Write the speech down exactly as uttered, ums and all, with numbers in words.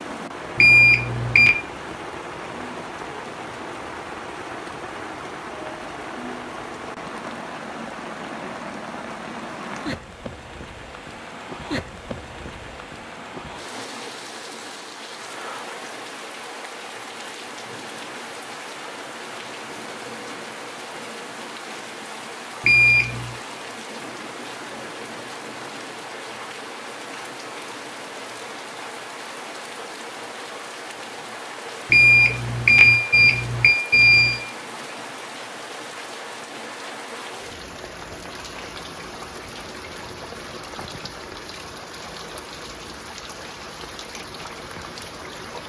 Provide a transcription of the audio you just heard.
(no speech)